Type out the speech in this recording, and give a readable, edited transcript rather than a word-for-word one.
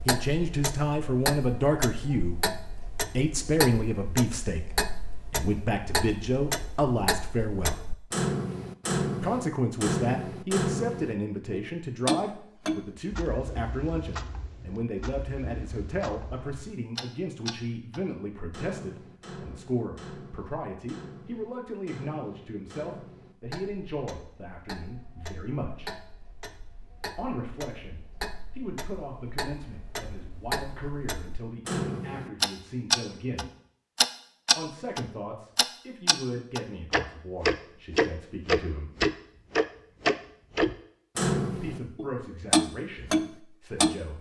He changed his tie for one of a darker hue, ate sparingly of a beefsteak, and went back to bid Joe a last farewell. Consequence was that he accepted an invitation to drive with the two girls after luncheon, and when they left him at his hotel, a proceeding against which he vehemently protested, on the score of propriety, he reluctantly acknowledged to himself that he had enjoyed the afternoon very much. On reflection, he would put off the commencement of his wild career until the evening after he had seen Joe again. On second thoughts, if you would get me a glass of water, she said, speaking to him. Piece of gross exaggeration, said Joe.